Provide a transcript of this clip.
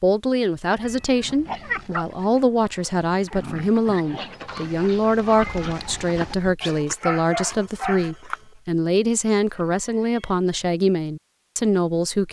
Boldly and without hesitation, while all the watchers had eyes but for him alone, the young Lord of Arkle walked straight up to Hercules, the largest of the three, and laid his hand caressingly upon the shaggy mane. And nobles who